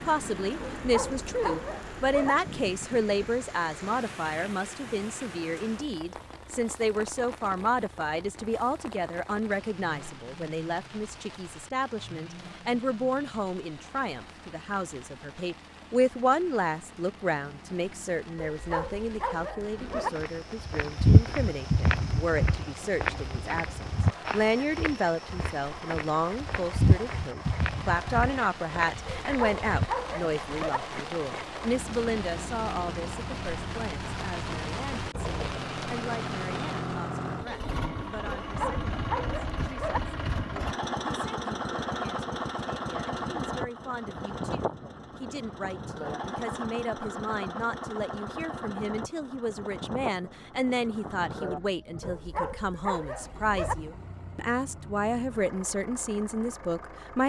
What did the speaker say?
Possibly, this was true, but in that case her labors as modifier must have been severe indeed, since they were so far modified as to be altogether unrecognizable when they left Miss Chickie's establishment and were borne home in triumph to the houses of her patron. With one last look round to make certain there was nothing in the calculated disorder of his room to incriminate him, were it to be searched in his absence, Lanyard enveloped himself in a long, full-skirted coat, clapped on an opera hat, and went out, noisily locking the door. Miss Belinda saw all this at the first glance, as Marianne had seen it, and like Marianne lost her breath, but on her second glance, she said, "He's very fond of you, too. He didn't write to you because he made up his mind not to let you hear from him until he was a rich man, and then he thought he would wait until he could come home and surprise you." Asked why I have written certain scenes in this book, my